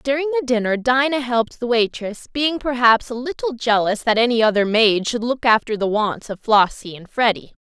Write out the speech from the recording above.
During the dinner, Dinah helped the waitress, being perhaps a little jealous that any other maid should look after the wants of Flossie and Freddie.